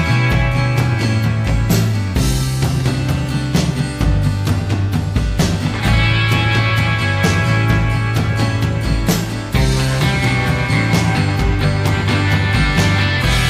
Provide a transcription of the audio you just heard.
(no speech)